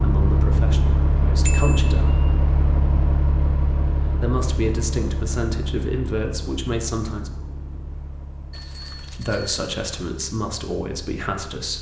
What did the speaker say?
among the professional and most cultured element. There must be a distinct percentage of inverts which may sometimes, though such estimates must always be hazardous.